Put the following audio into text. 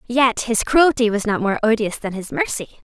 Yet his cruelty was not more odious than his mercy.